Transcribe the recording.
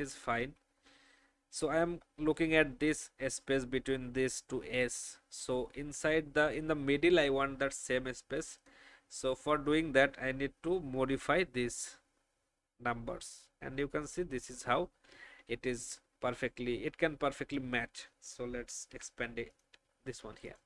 is fine. So I am looking at this space between these two S. So in the middle I want that same space. So for doing that I need to modify these numbers, and you can see this is how it is perfectly, it can perfectly match. So let's expand it, this one here.